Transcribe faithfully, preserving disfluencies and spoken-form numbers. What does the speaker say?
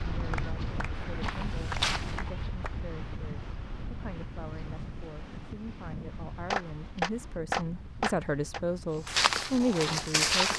kind of flowering metaphor, considering find it all Ireland and his person is at her disposal, only waiting to reach her to